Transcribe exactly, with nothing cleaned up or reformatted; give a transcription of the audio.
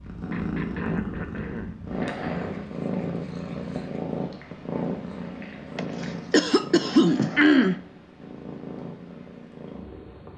(no speech)